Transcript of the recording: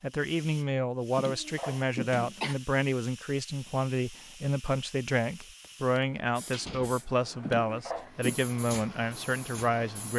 At their evening meal, the water was strictly measured out, and the brandy was increased in quantity in the punch they drank, throwing out this overplus of ballast. At a given moment, I am certain to rise with